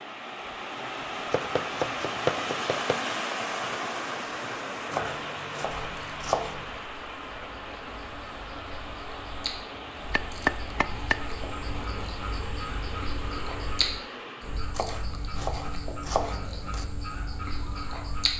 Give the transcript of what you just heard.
(no speech)